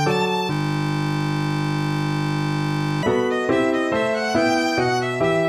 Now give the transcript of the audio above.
(no speech)